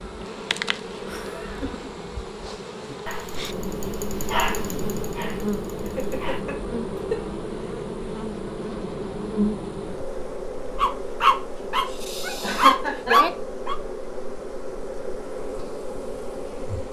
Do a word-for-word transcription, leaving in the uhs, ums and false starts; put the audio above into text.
(no speech)